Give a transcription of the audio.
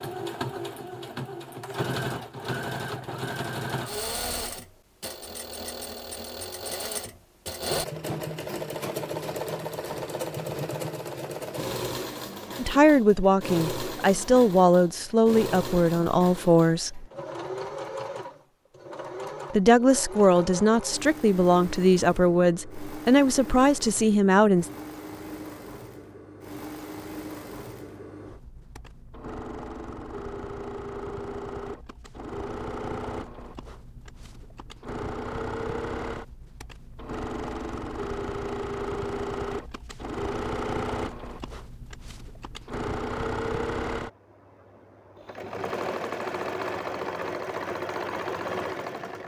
Tired with walking, I still wallowed slowly upward on all fours. The Douglas squirrel does not strictly belong to these upper woods, and I was surprised to see him out in